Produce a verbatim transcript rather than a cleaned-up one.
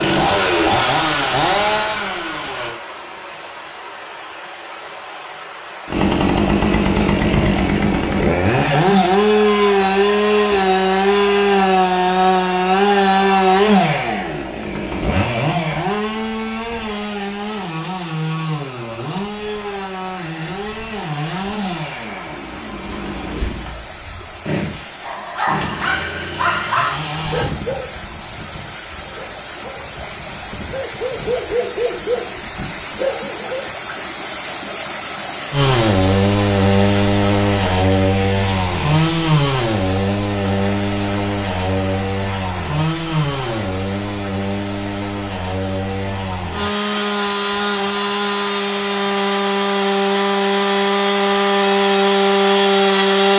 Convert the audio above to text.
(no speech)